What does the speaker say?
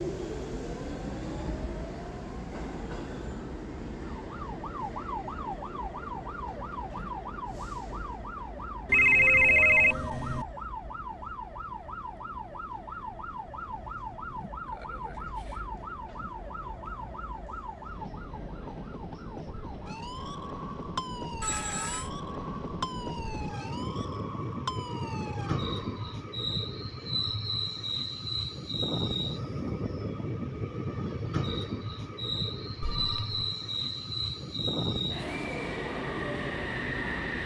(no speech)